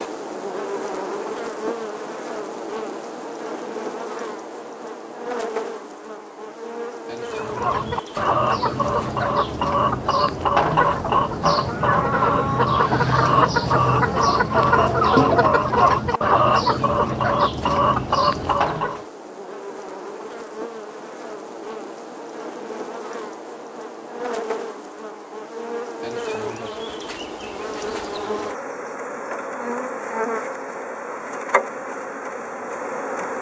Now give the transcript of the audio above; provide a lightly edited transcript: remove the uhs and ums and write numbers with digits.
(no speech)